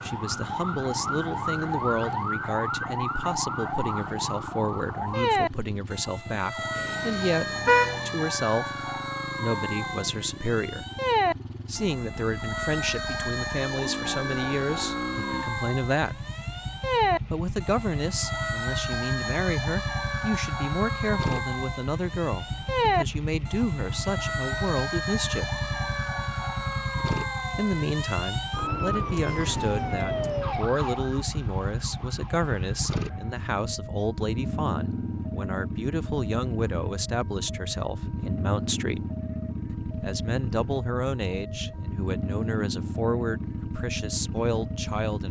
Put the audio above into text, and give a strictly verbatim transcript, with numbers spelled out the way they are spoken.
She was the humblest little thing in the world in regard to any possible putting of herself forward or needful putting of herself back, and yet, to herself, nobody was her superior. Seeing that there had been friendship between the families for so many years, who could complain of that? But with a governess, unless you mean to marry her, you should be more careful than with another girl, because you may do her such a world of mischief. In the meantime, let it be understood that poor little Lucy Morris was a governess in the house of old Lady Fawn, when our beautiful young widow established herself in Mount Street. As men double her own age, and who had known her as a forward, capricious, spoiled child